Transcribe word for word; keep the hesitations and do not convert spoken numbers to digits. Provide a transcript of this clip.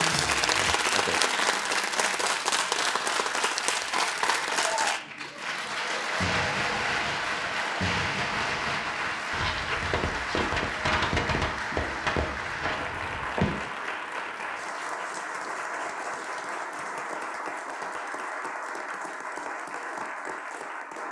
Okay.